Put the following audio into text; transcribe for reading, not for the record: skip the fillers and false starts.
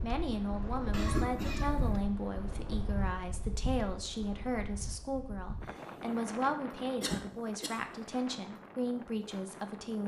Many an old woman was led to tell the lame boy with the eager eyes the tales she had heard as a schoolgirl, and was well repaid by the boy's rapt attention, green breeches of a tailor.